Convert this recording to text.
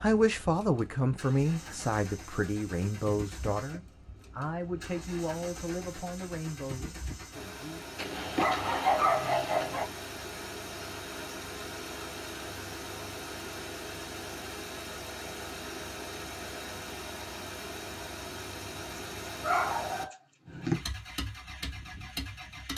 "I wish father would come for me," sighed the pretty rainbow's daughter. "I would take you all to live upon the rainbow."